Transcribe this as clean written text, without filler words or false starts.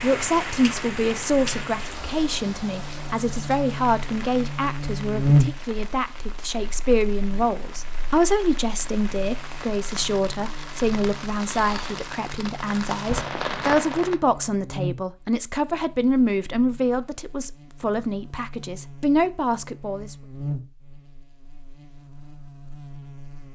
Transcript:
Your acceptance will be a source of gratification to me, as it is very hard to engage actors who are particularly adapted to Shakespearean roles." "I was only jesting, dear," Grace assured her, seeing the look of anxiety that crept into Anne's eyes. There was a wooden box on the table, and its cover had been removed and revealed that it was full of neat packages. "There will be no basketball this week."